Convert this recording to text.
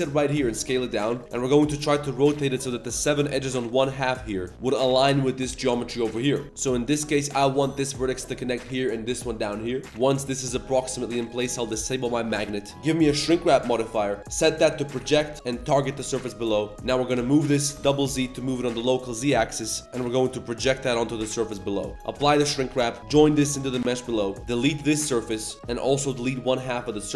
it right here and scale it down. And we're going to try to rotate it so that the 7 edges on one half here would align with this geometry over here. So in this case, I want this vertex to connect here and this one down here. Once this is approximately in place, I'll disable my magnet. Give me a shrink wrap modifier. Set that to project and target the surface below. Now we're going to move this double Z to move it on the local Z axis. And we're going to project that onto the surface below. Apply the shrink wrap. Join this into the mesh below. Delete this surface and also delete one half of the surface.